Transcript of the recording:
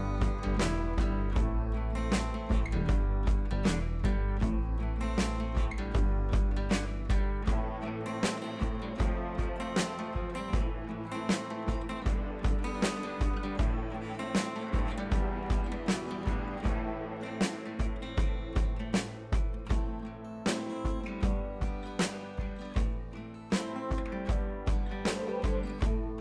(no speech)